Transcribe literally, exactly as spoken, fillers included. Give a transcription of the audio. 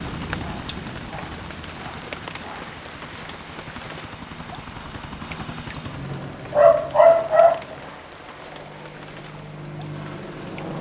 (no speech)